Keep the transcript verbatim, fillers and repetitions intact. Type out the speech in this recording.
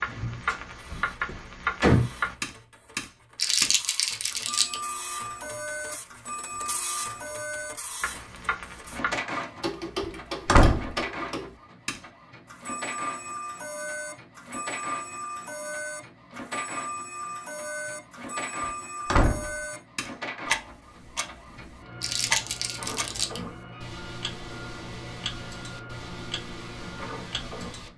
(no speech)